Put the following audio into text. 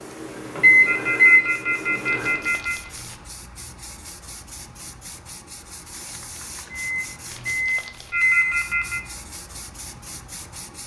(no speech)